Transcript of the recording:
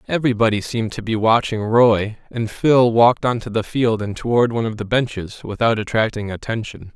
Everybody seemed to be watching Roy, and Phil walked onto the field and toward one of the benches without attracting attention.